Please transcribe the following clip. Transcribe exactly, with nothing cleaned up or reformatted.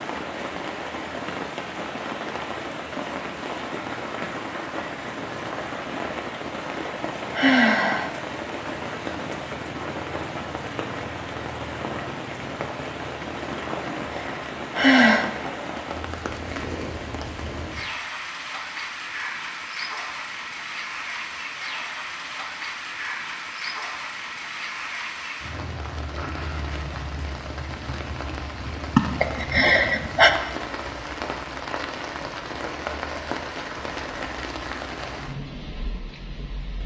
(no speech)